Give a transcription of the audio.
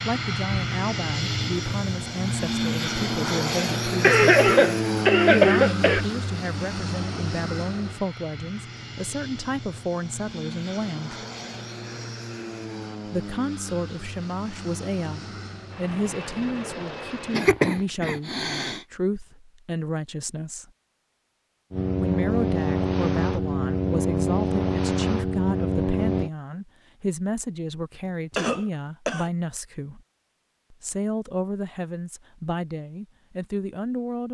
Like the giant Alban, the eponymous ancestor of the people who invented previously, the Aryans appears to have represented in Babylonian folk legends a certain type of foreign settlers in the land. The consort of Shamash was Ea, and his attendants were Kittu and Misharu, truth and righteousness. When Merodach, or Babylon, was exalted as chief god of the pantheon, his messages were carried to Ea by Nusku, sailed over the heavens by day, and through the underworld